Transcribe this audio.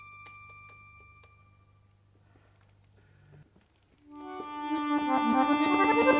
(no speech)